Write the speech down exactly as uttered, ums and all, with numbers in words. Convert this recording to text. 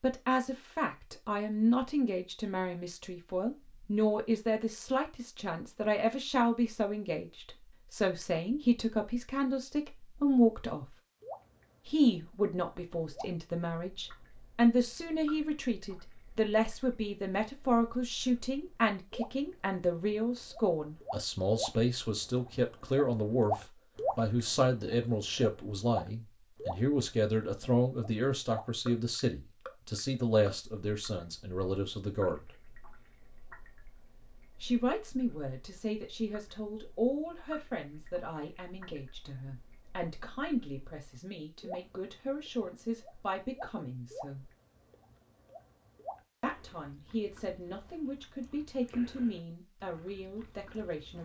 But as a fact I am not engaged to marry Miss Trefoil, nor is there the slightest chance that I ever shall be so engaged." So saying he took up his candlestick and walked off. He would not be forced into the marriage, and the sooner he retreated the less would be the metaphorical shooting and kicking and the real scorn. A small space was still kept clear on the wharf by whose side the Admiral's ship was lying, and here was gathered a throng of the aristocracy of the city to see the last of their sons and relatives of the Guard. "She writes me word to say that she has told all her friends that I am engaged to her, and kindly presses me to make good her assurances by becoming so." At that time he had said nothing which could be taken to mean a real declaration of